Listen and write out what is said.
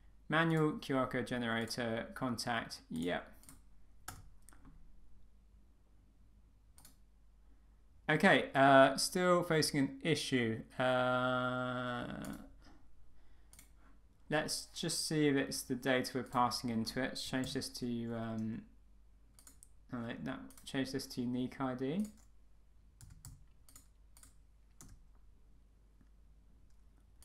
Manual QR code generator, contact, yep. Okay, still facing an issue. Let's just see if it's the data we're passing into it. Let's change this to change this to unique ID.